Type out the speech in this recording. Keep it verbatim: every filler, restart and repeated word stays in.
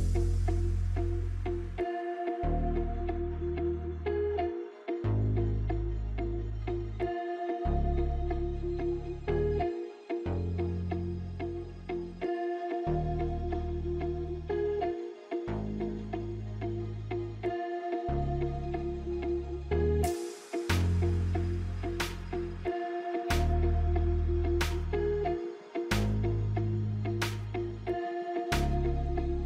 (no speech)